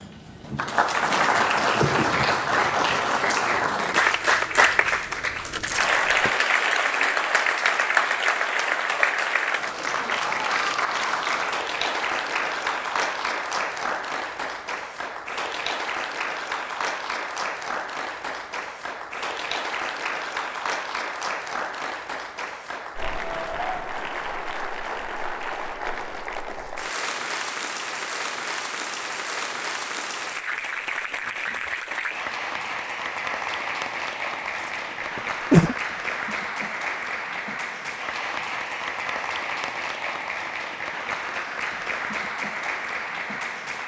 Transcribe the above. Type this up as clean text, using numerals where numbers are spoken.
(no speech)